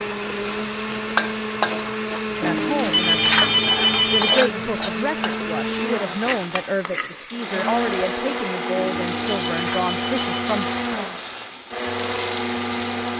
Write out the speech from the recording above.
At home, with a great book of records was, she would have known that Ervik the Caesar already had taken the gold and silver and bronze fishes from her.